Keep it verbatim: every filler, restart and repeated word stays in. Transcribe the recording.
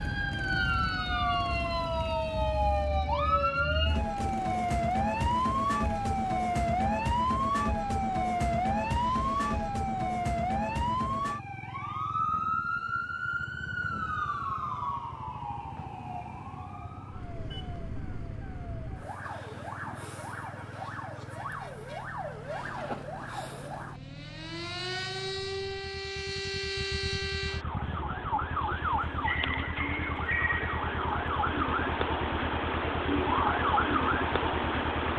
(no speech)